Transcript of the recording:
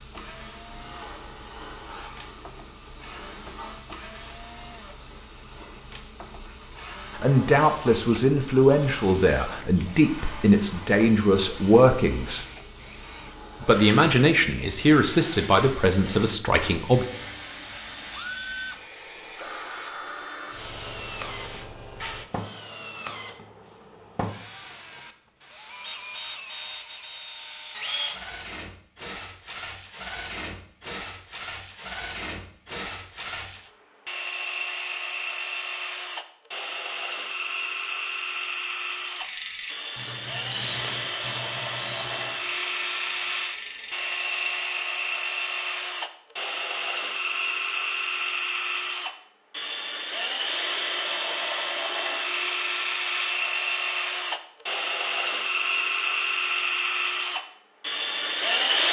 And doubtless was influential there and deep in its dangerous workings. But the imagination is here assisted by the presence of a striking object.